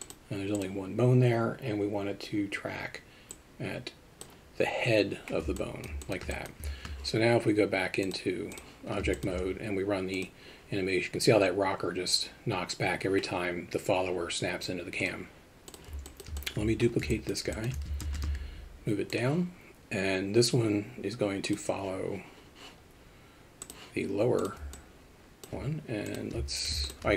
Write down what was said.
And there's only one bone there, and we want it to track at the head of the bone, like that. So now if we go back into object mode and we run the animation, you can see how that rocker just knocks back every time the follower snaps into the cam. Let me duplicate this guy, move it down, and this one is going to follow the lower one, and let's